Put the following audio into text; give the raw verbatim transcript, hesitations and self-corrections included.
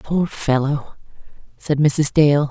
"Poor fellow," said Missus Dale.